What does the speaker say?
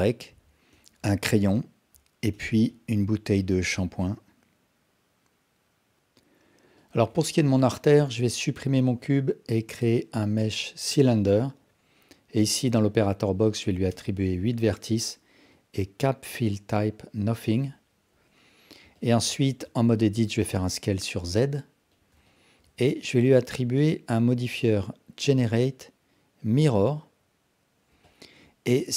un crayon et puis une bouteille de shampoing. Alors pour ce qui est de mon artère, je vais supprimer mon cube et créer un mesh cylinder. Et ici dans l'operator box, je vais lui attribuer 8 vertices et cap fill type nothing. Et ensuite en mode edit, je vais faire un scale sur Z. Et je vais lui attribuer un modifieur generate mirror. Et